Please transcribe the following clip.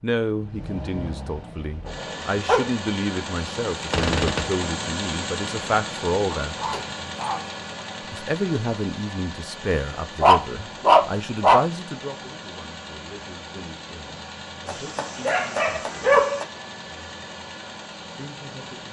No, he continues thoughtfully. I shouldn't believe it myself if anyone told it to me, but it's a fact for all that. If ever you have an evening to spare up the river, I should advise you to drop into one of the little village inns.